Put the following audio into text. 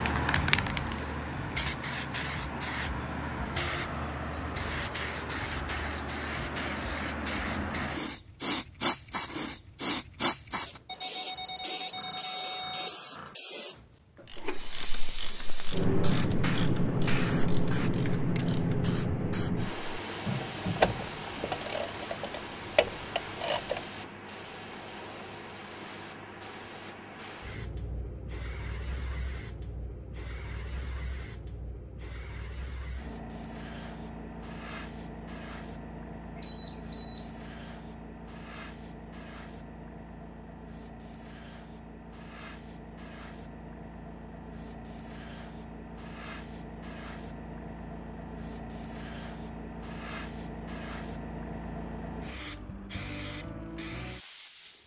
(no speech)